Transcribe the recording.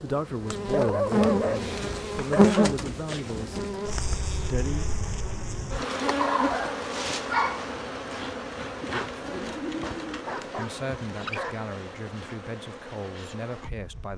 The doctor was bored and warm. The magician was invaluable as steady. I'm certain that this gallery, driven through beds of coal, was never pierced by